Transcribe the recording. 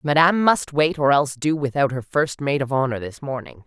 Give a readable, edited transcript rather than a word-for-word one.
Madame must wait or else do without her first maid of honor this morning.